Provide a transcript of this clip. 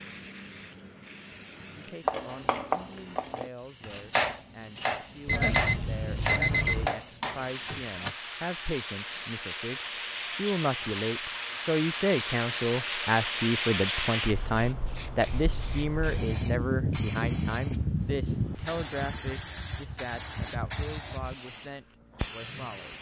Take on the England Wales and US there Saturday at 5 p.m. Have patience, Mr. Fix. You will not be late. So you say Council asked you for the 20th time that this steamer is never behind time? This telegraphic dispatch about Hill's Fog was sent was followed.